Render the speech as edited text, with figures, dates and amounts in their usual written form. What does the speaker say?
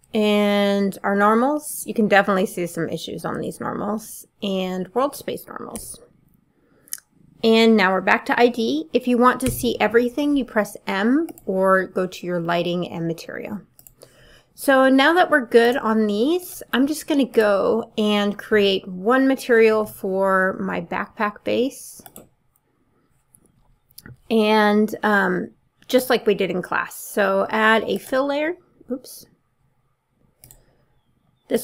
And our normals, you can definitely see some issues on these normals, and world space normals. And now we're back to ID. If you want to see everything, you press M or go to your lighting and material. So now that we're good on these, I'm just going to go and create one material for my backpack base. And just like we did in class. So add a fill layer. Oops.